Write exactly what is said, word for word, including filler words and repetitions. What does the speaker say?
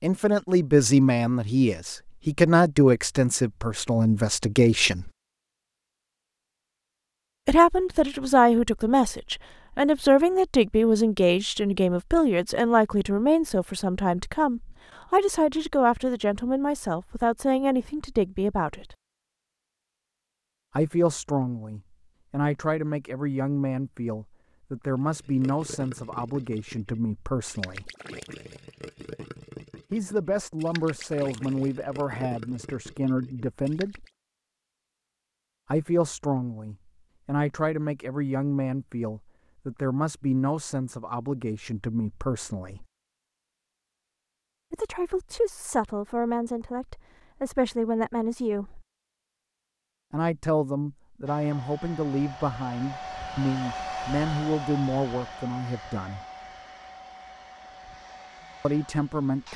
Infinitely busy man that he is, he could not do extensive personal investigation. It happened that it was I who took the message, and observing that Digby was engaged in a game of billiards and likely to remain so for some time to come, I decided to go after the gentleman myself without saying anything to Digby about it. I feel strongly, and I try to make every young man feel, that there must be no sense of obligation to me personally. He's the best lumber salesman we've ever had, Mister Skinner defended. I feel strongly, and I try to make every young man feel that there must be no sense of obligation to me personally. It's a trifle too subtle for a man's intellect, especially when that man is you. And I tell them that I am hoping to leave behind me men who will do more work than I have done. Temperament